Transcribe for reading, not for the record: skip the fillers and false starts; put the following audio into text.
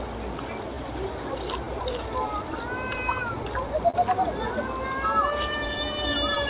(no speech)